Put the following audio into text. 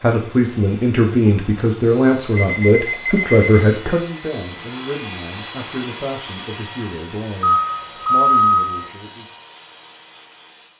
Had a policeman intervened because their lamps were not lit, Hoopdriver had cut him down and ridden on after the fashion of the hero born. Modern literature is